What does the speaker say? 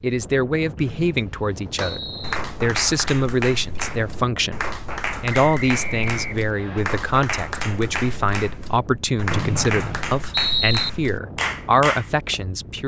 It is their way of behaving towards each other, their system of relations, their function. And all these things vary with the context in which we find it opportune to consider them. Love and fear are affections purely